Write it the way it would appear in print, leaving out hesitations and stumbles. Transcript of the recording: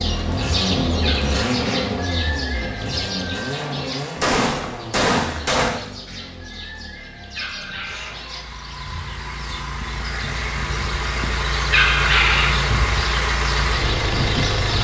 (no speech)